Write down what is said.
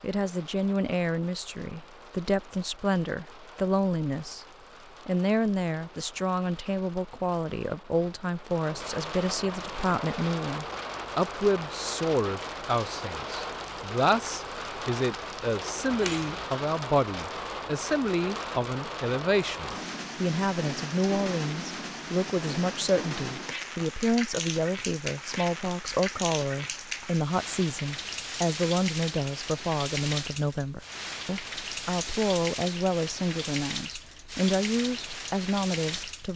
It has the genuine air and mystery, the depth and splendor, the loneliness, and there, the strong, untamable quality of old-time forests as Biddissie of the department knew them. Upward soareth our sense. Thus is it a simile of our body, a simile of an elevation. The inhabitants of New Orleans look with as much certainty for the appearance of the yellow fever, smallpox, or cholera in the hot season as the Londoner does for fog in the month of November. Are plural as well as singular nouns, and are used as nominatives to